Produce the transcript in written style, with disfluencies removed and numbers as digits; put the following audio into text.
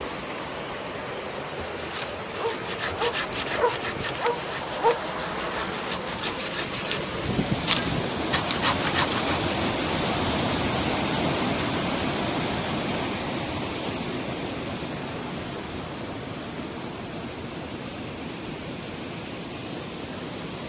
(no speech)